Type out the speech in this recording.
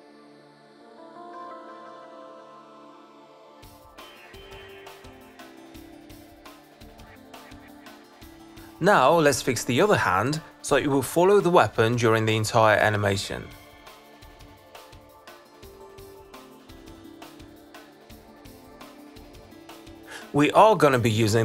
Now let's fix the other hand so it will follow the weapon during the entire animation. We are going to be using